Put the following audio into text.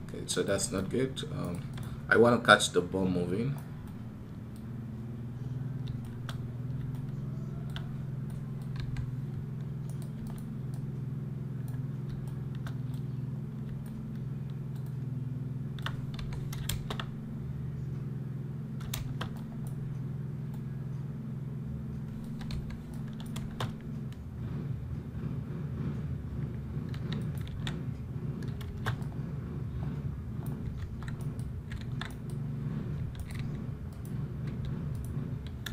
Okay, so that's not good. I want to catch the ball moving.